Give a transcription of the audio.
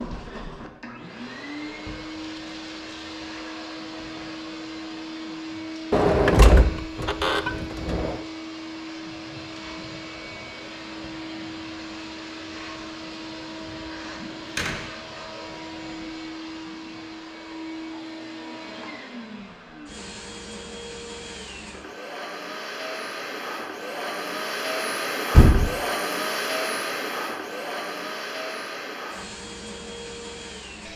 (no speech)